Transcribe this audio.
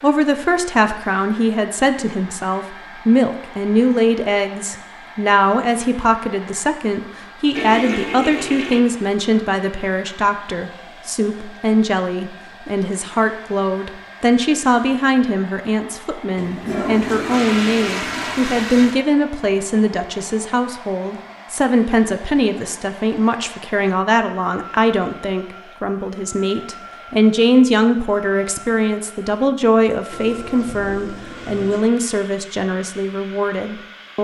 Over the first half-crown he had said to himself, "Milk and new-laid eggs." Now, as he pocketed the second, he added the other 2 things mentioned by the parish doctor, soup and jelly, and his heart glowed. Then she saw behind him her aunt's footman and her own maid, who had been given a place in the Duchess's household. 7 pence a penny of the stuff ain't much for carrying all that along, I don't think, grumbled his mate, and Jane's young porter experienced the double joy of faith confirmed and willing service generously rewarded.